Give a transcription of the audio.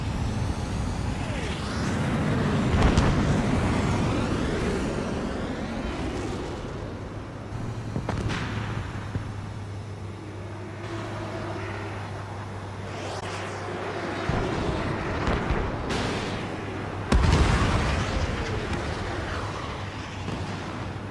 (no speech)